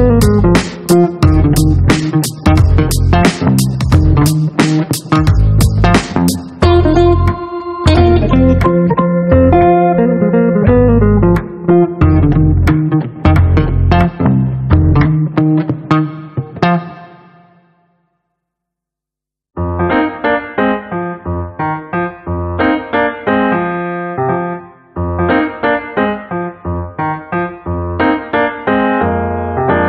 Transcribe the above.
(no speech)